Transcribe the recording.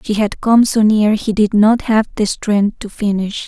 He had come so near he did not have the strength to finish.